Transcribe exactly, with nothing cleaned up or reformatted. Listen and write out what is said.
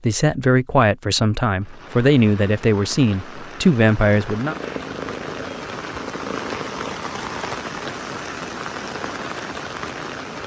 They sat very quiet for some time, for they knew that if they were seen, two vampires would not...